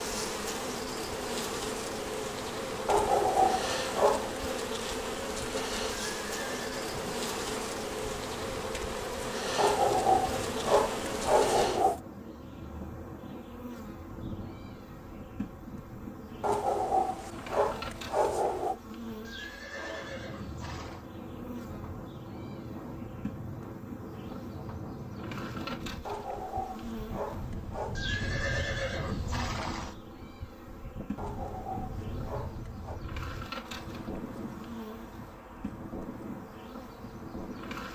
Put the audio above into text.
(no speech)